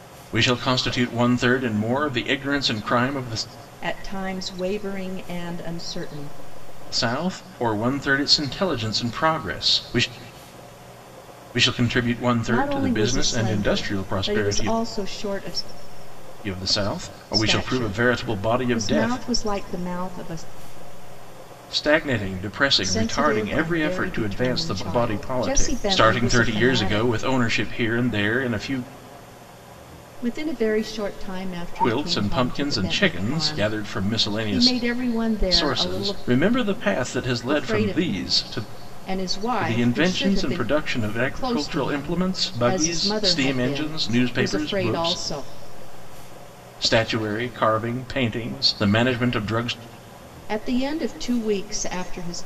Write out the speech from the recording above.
We shall constitute 1/3 and more of the ignorance and crime of the at times wavering and uncertain South, or 1/3 its intelligence and progress. We shall contribute 1/3 to the business and industrial prosperity also short of the South, or we shall prove a veritable body of death. His mouth was like the mouth of a stagnating, depressing, retarding every effort to advance the body politic, starting 30 years ago with ownership here and there in a few within a very short time after quilts and pumpkins and chickens gathered from miscellaneous sources. Remember the path that has led from these to the inventions and production of agricultural implements, buggies, steam engines, newspapers, books, statuary, carving, paintings, the management of drugs. At the end of 2 weeks after his